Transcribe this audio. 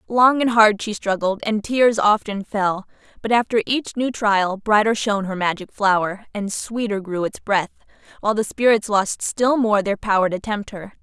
Long and hard she struggled, and tears often fell, but after each new trial, brighter shone her magic flower, and sweeter grew its breath, while the spirits lost still more their power to tempt her.